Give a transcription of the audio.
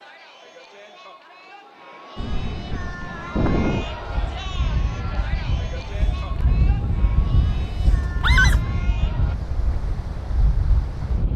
(no speech)